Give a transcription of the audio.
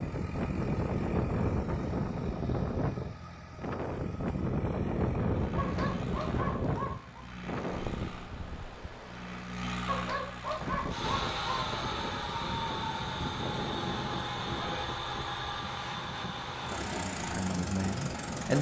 And